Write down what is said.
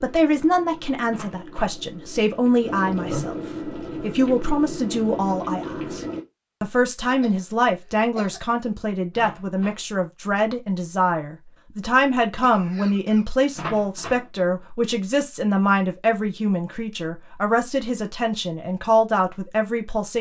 But there is none that can answer that question, save only I myself, if you will promise to do all I ask." The first time in his life, Danglars contemplated death with a mixture of dread and desire. The time had come when the implacable spectre which exists in the mind of every human creature arrested his attention and called out with every pulsation